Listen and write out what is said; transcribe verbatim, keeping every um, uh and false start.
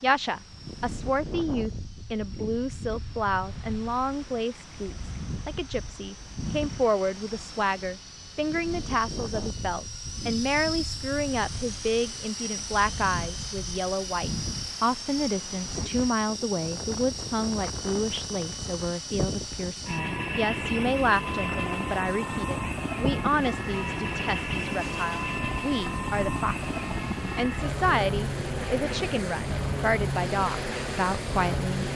Yasha, a swarthy youth in a blue silk blouse and long laced boots, like a gypsy, came forward with a swagger, fingering the tassels of his belt, and merrily screwing up his big, impudent black eyes with yellow-white. Off in the distance, two miles away, the woods hung like bluish lace over a field of pure snow. Yes, you may laugh, gentlemen, but I repeat it. We honest thieves detest these reptiles. We are the foxes, and society is a chicken run, guarded by dogs. About quietly,